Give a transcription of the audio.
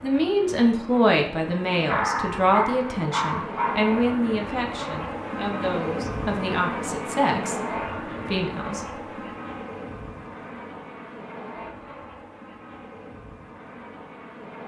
The means employed by the males to draw the attention and win the affection of those of the opposite sex, females,